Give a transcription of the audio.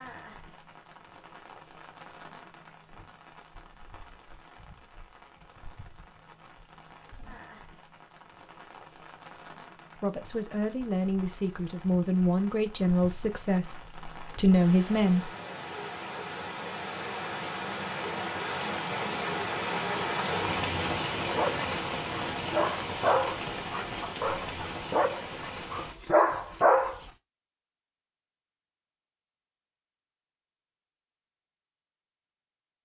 Roberts was early learning the secret of more than one great general's success: to know his men.